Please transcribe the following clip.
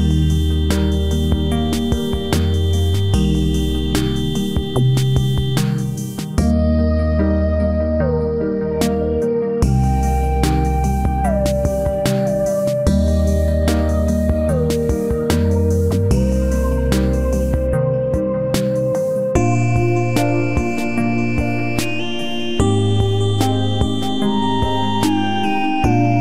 (no speech)